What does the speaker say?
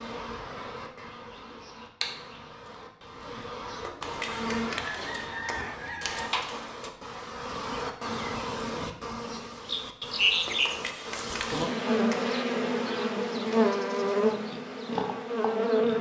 (no speech)